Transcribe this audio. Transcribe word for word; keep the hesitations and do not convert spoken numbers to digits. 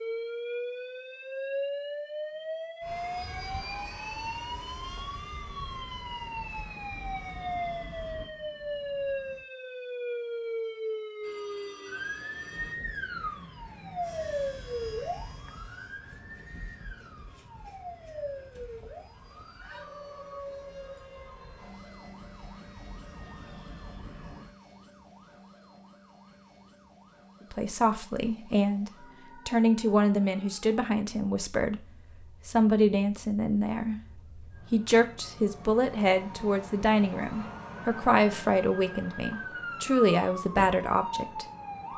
Play softly, and, turning to one of the men who stood behind him, whispered, "Somebody dancing in there." He jerked his bullet head towards the dining room. Her cry of fright awakened me. Truly I was a battered object.